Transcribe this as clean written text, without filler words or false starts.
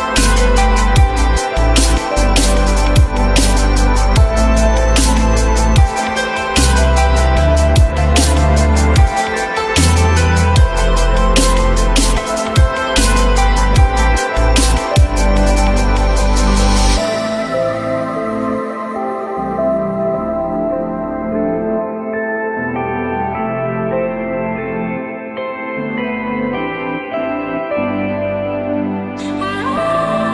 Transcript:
(no speech)